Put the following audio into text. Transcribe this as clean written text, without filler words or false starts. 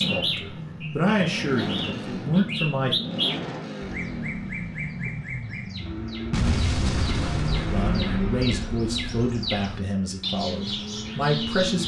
But I assure you, if it weren't for my... A raised voice floated back to him as he followed. My precious